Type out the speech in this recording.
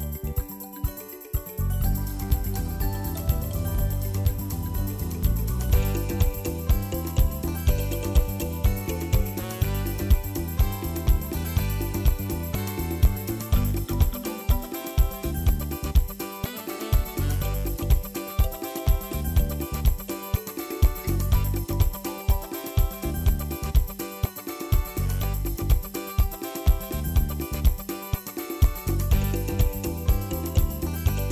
(no speech)